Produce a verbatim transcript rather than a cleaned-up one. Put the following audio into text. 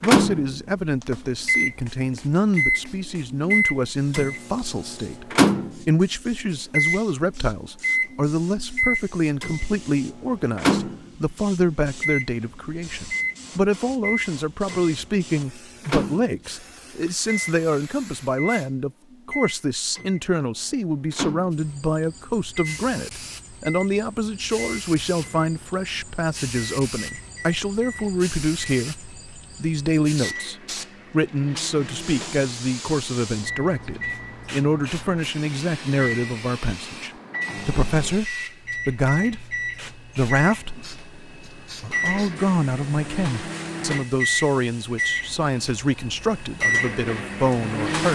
Thus it is evident that this sea contains none but species known to us in their fossil state, in which fishes as well as reptiles are the less perfectly and completely organized the farther back their date of creation. But if all oceans are properly speaking but lakes, since they are encompassed by land, of course this internal sea will be surrounded by a coast of granite, and on the opposite shores we shall find fresh passages opening. I shall therefore reproduce here these daily notes, written, so to speak, as the course of events directed, in order to furnish an exact narrative of our passage. The professor, the guide, the raft, are all gone out of my ken. Some of those saurians which science has reconstructed out of a bit of bone or earth